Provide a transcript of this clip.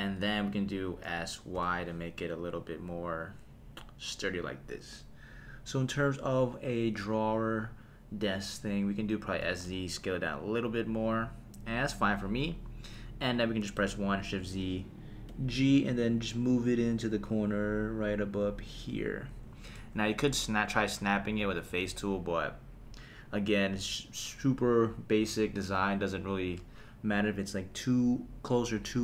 And then we can do SY to make it a little bit more sturdy like this. So in terms of a drawer desk thing, we can do probably SZ, scale it down a little bit more, and that's fine for me. And then we can just press 1, Shift Z, G, and then just move it into the corner right above here. Now you could try snapping it with a face tool, but again, it's super basic design, doesn't really matter if it's like too close or too